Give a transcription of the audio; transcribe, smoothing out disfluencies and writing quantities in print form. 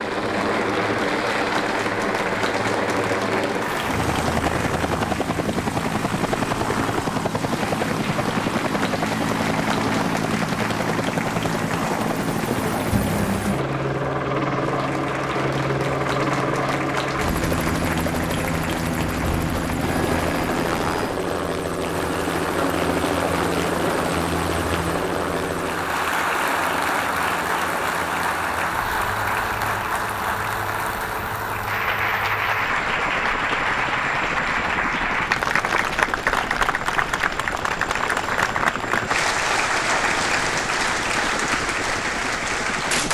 (no speech)